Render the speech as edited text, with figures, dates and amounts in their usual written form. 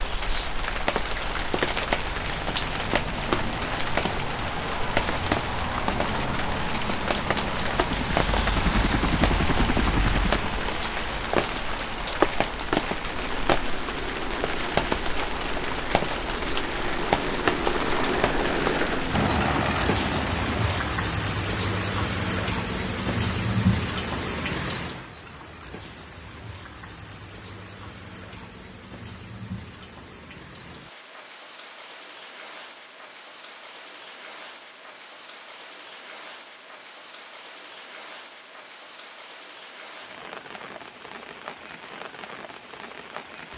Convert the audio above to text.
(no speech)